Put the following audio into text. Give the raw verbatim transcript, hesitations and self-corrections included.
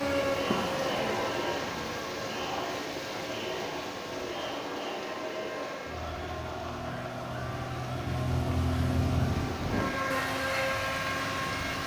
(no speech)